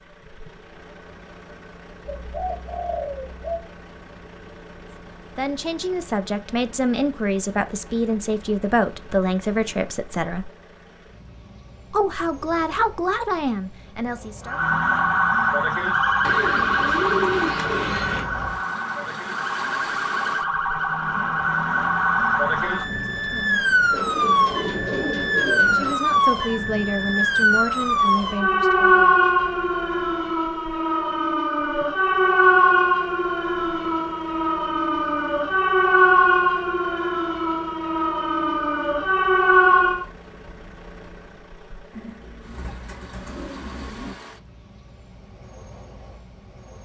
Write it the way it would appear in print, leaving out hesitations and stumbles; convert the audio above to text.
Then, changing the subject, made some inquiries about the speed and safety of the boat, the length of her trips, etc. "Oh, how glad I am!" And Elsie started. She was not so pleased later when Mr. Norton and the Bankers told her.